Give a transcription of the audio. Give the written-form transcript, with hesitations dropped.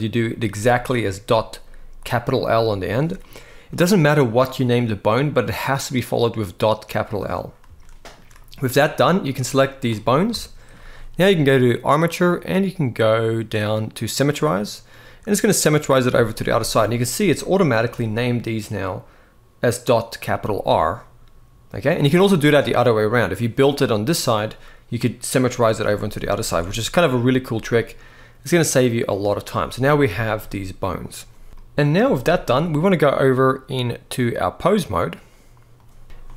You do it exactly as .L on the end. It doesn't matter what you name the bone, but it has to be followed with .L. With that done, you can select these bones. Now you can go to armature and you can go down to symmetrize, and it's going to symmetrize it over to the other side. And you can see it's automatically named these now as .R. Okay, and you can also do that the other way around. If you built it on this side, you could symmetrize it over onto the other side, which is kind of a really cool trick. It's going to save you a lot of time. So now we have these bones. And now with that done, we want to go over into our pose mode.